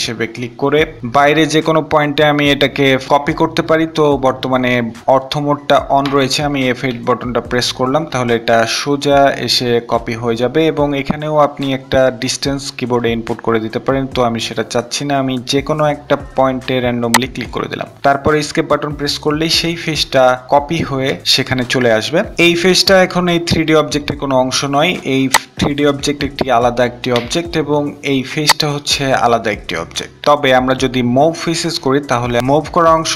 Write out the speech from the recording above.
হিসেবে ক্লিক করে বাইরে যে কোনো পয়েন্টে আমি এটাকে কপি করতে পারি। তো বর্তমানে অর্থ মোডটা অন রয়েছে, আমি F8 বাটনটা প্রেস করলাম, তাহলে এটা সোজা এসে কপি হয়ে যাবে। এবং এখানেও আপনি একটা ডিস্টেন্স কিবোর্ডে ইনপুট করে দিতে পারেন, তো আমি সেটা চাচ্ছি না, আমি যে কোনো একটা পয়েন্টে র্যান্ডমলি ক্লিক করে দিলাম। তারপরে এসকেপ বাটন প্রেস করলেই সেই ফেসটা কপি হয়ে সেখানে চলে আসবে। এই ফেসটা এখন এই 3D অবজেক্টের কোনো অংশ নয়, এই 3D অবজেক্ট একটি আলাদা একটি অবজেক্ট এবং এই ফেসটা হচ্ছে আলাদা একটি অবজেক্ট। তবে আমরা যদি মুভ ফেসেস করি তাহলে মুভ করা অংশ